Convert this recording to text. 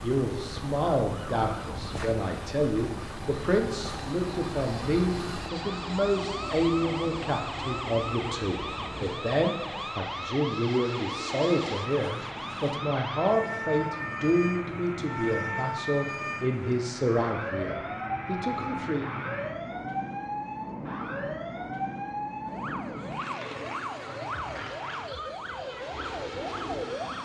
You'll smile, doubtless, when I tell you the Prince looked upon me as the most amiable captain of the two. But then, I presume you will be sorry to hear that my hard fate doomed me to be a vassal in his seraglio. He took the free.